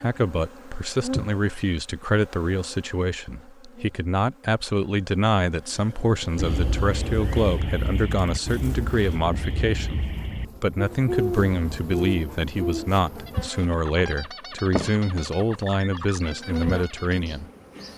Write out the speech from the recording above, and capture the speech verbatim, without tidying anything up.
Hakkabut persistently refused to credit the real situation. He could not absolutely deny that some portions of the terrestrial globe had undergone a certain degree of modification, but nothing could bring him to believe that he was not, sooner or later, to resume his old line of business in the Mediterranean.